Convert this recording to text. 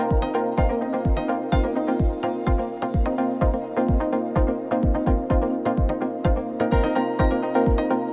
(no speech)